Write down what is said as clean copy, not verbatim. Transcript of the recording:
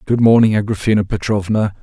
Good morning, Agrafena Petrovna.